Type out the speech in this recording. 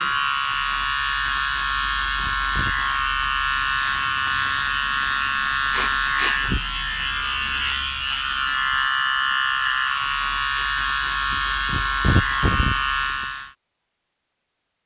(no speech)